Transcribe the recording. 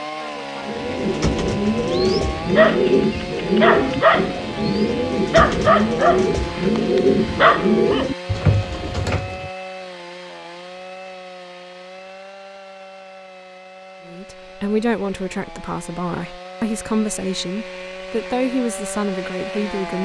And we don't want to attract the passerby by his conversation that though he was the son of a great Hebrew